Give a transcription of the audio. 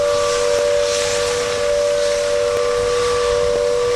(no speech)